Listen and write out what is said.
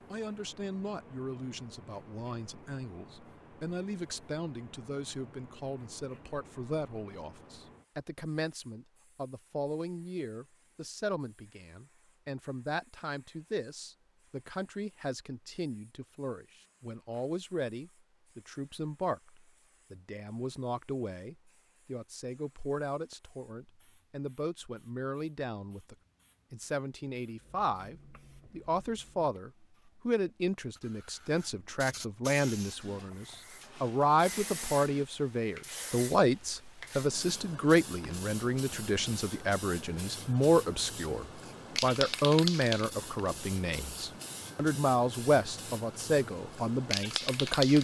I understand not your illusions about lines and angles, and I leave expounding to those who have been called and set apart for that holy office. At the commencement of the following year, the settlement began, and from that time to this, the country has continued to flourish. When all was ready, the troops embarked. The dam was knocked away, the Otsego poured out its torrent, and the boats went merrily down with the... In 1785, the author's father, who had an interest in extensive tracts of land in this wilderness, arrived with a party of surveyors. The whites have assisted greatly in rendering the traditions of the Aborigines more obscure by their own manner of corrupting names. 100 miles west of Otsego, on the banks of the Cayuga,